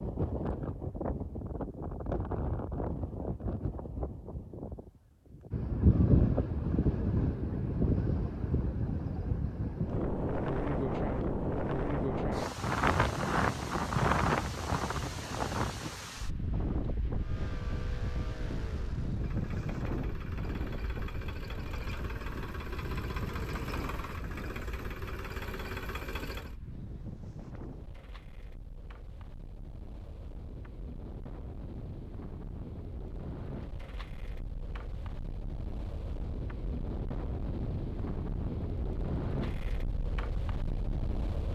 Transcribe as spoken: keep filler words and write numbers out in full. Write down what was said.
(no speech)